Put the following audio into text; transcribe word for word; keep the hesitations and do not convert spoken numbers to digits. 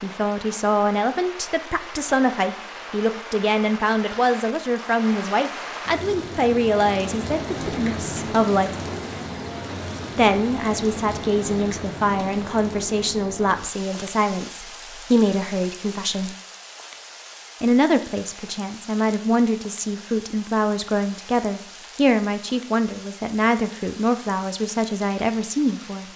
He thought he saw an elephant that practised on a fife. He looked again and found it was a letter from his wife. At length I realised he said the goodness of life. Then, as we sat gazing into the fire and conversation was lapsing into silence, he made a hurried confession. In another place, perchance, I might have wondered to see fruit and flowers growing together. Here my chief wonder was that neither fruit nor flowers were such as I had ever seen before.